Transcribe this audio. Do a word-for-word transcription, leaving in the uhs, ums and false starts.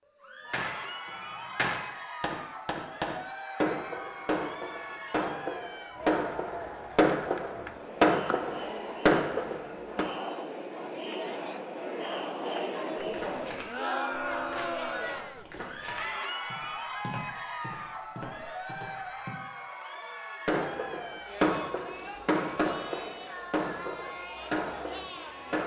(no speech)